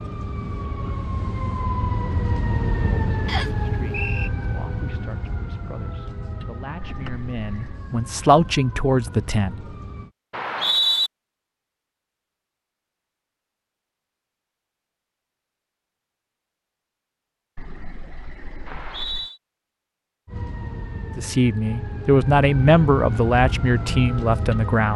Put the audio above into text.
The Latchmere men went slouching towards the tent. This evening, there was not a member of the Latchmere team left on the ground.